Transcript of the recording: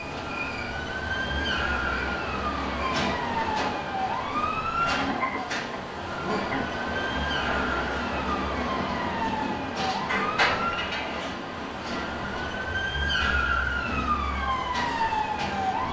(no speech)